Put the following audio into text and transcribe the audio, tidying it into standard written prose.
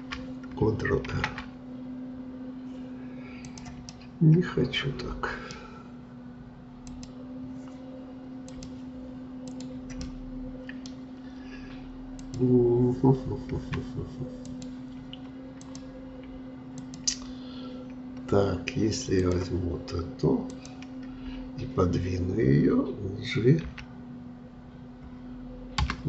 Ctrl-R. Не хочу так. Так, если я возьму вот эту и подвину ее, G